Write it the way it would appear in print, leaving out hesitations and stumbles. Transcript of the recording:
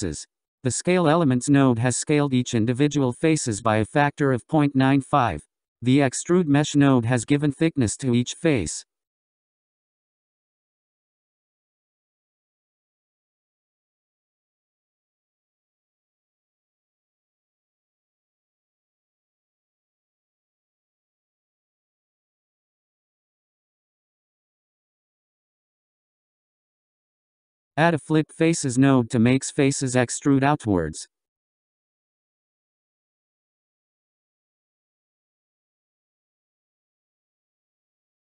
faces. The Scale Elements node has scaled each individual faces by a factor of 0.95. The Extrude Mesh node has given thickness to each face. Add a Flip Faces node to make faces extrude outwards.